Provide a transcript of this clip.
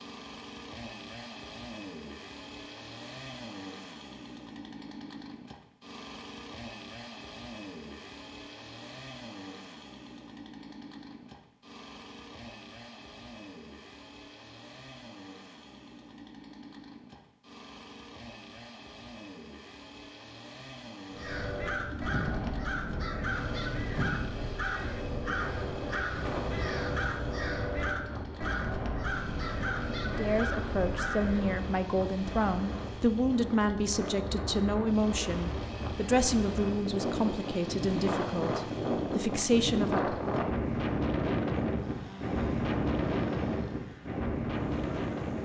Dares approach so near my golden throne. The wounded man be subjected to no emotion. The dressing of the wounds was complicated and difficult. The fixation of